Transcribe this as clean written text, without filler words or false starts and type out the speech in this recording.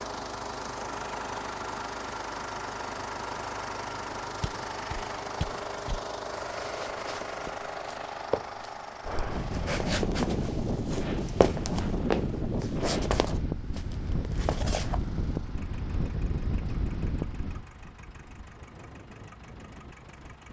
(no speech)